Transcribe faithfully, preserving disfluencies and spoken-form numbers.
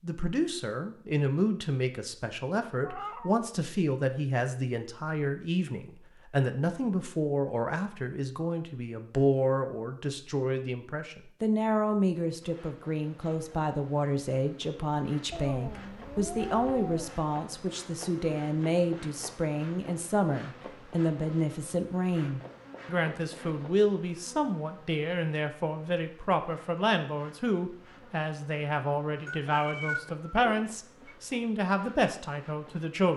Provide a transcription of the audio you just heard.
The producer, in a mood to make a special effort, wants to feel that he has the entire evening, and that nothing before or after is going to be a bore or destroy the impression. The narrow, meager strip of green close by the water's edge upon each bank was the only response which the Sudan made to spring and summer and the beneficent rain. Grant this food will be somewhat dear and therefore very proper for landlords who, as they have already devoured most of the parents, seem to have the best title to the children.